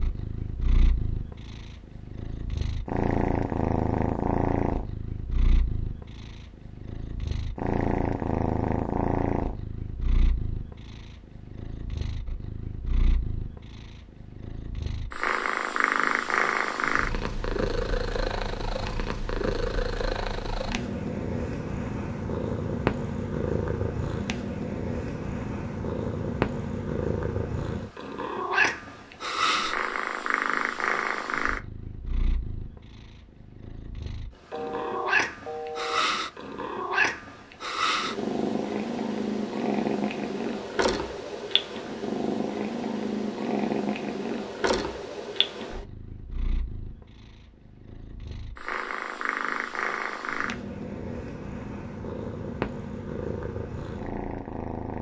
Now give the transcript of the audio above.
(no speech)